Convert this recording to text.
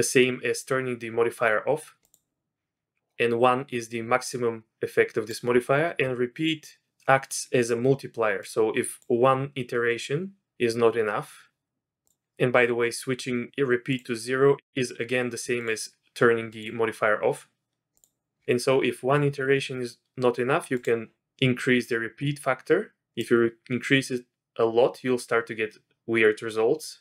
the same as turning the modifier off. And 1 is the maximum effect of this modifier, and repeat acts as a multiplier. So if one iteration is not enough, and by the way, switching repeat to 0 is again the same as turning the modifier off. And so if one iteration is not enough, you can increase the repeat factor. If you increase it a lot, you'll start to get weird results.